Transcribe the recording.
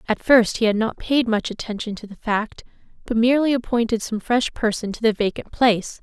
At first he had not paid much attention to the fact, but merely appointed some fresh person to the vacant place,